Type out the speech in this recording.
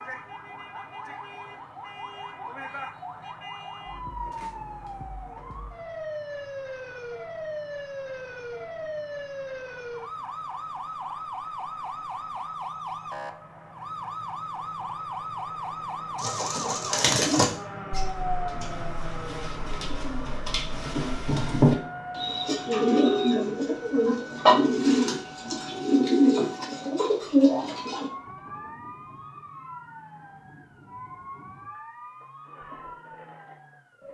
(no speech)